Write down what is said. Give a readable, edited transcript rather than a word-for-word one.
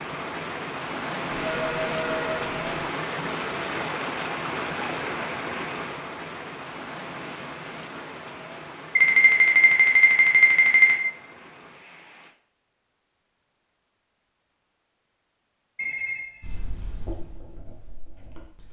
(no speech)